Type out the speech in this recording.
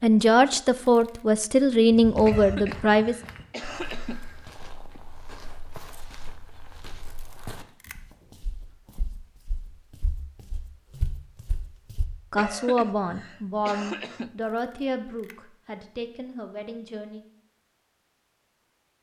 When George IV was still reigning over the privacy Casaubon, born Dorothea Brooke, had taken her wedding journey